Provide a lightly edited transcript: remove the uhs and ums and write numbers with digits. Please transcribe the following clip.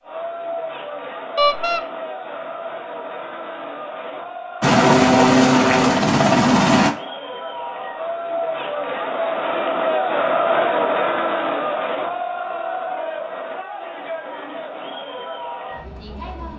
(no speech)